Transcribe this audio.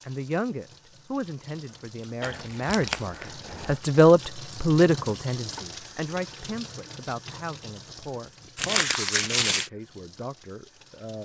And the youngest, who was intended for the American marriage market, has developed political tendencies and writes pamphlets about the housing of the poor. Positively known as a case where Dr.